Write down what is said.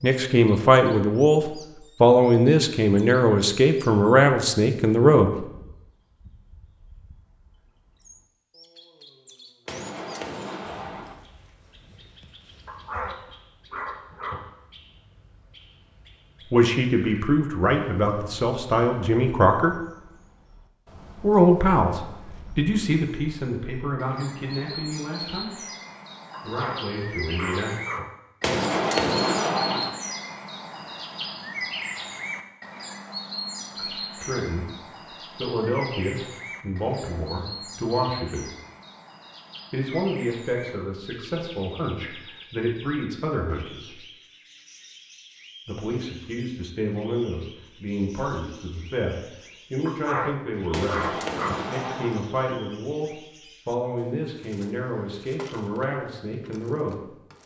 Next came a fight with a wolf. Following this came a narrow escape from a rattlesnake in the road. Was she to be proved right about the self-styled Jimmy Crocker? We're old pals. Did you see the piece in the paper about him kidnapping me last time? The right way to Indiana. Trenton, Philadelphia, and Baltimore to Washington. It is one of the effects of a successful hunch that it breeds other hunches. The police accused the stablemen of being parties to the theft, in which I think they were right. Next came a fight with a wolf. Following this came a narrow escape from a rattlesnake in the road.